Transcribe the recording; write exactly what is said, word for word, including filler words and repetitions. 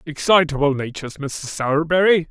excitable natures, Missus Sowerberry.